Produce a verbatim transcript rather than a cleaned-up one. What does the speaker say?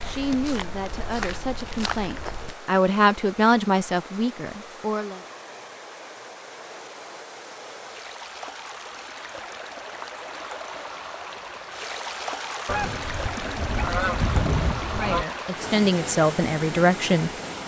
She knew that to utter such a complaint I would have to acknowledge myself weaker or less. Extending itself in every direction.